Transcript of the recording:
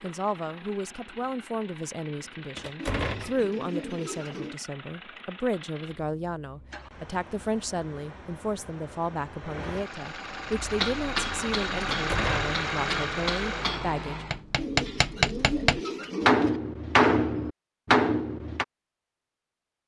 Gonzalvo, who was kept well informed of his enemy's condition, threw, on the 27th of December, a bridge over the Garigliano, attacked the French suddenly, and forced them to fall back upon Gaeta, which they did not succeed in entering until they had lost artillery, baggage,